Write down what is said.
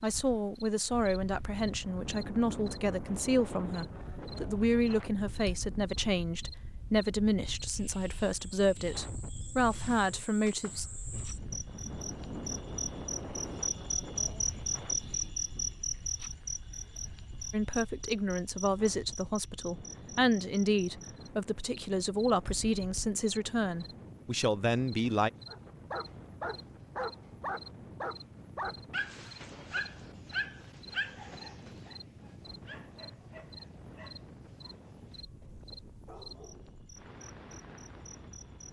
I saw, with a sorrow and apprehension which I could not altogether conceal from her, that the weary look in her face had never changed, never diminished since I had first observed it. Ralph had, from motives... in perfect ignorance of our visit to the hospital, and, indeed, of the particulars of all our proceedings since his return. We shall then be like...